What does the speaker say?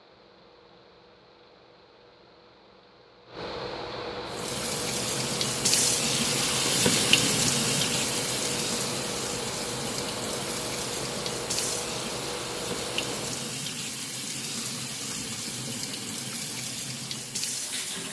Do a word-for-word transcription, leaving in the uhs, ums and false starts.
(no speech)